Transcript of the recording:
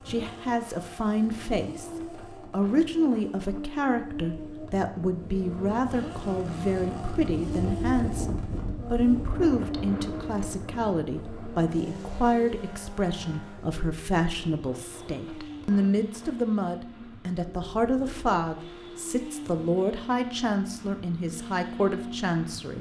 She has a fine face, originally of a character that would be rather called very pretty than handsome, but improved into classicality by the acquired expression of her fashionable state. In the midst of the mud and at the heart of the fog sits the Lord High Chancellor in his High Court of Chancery.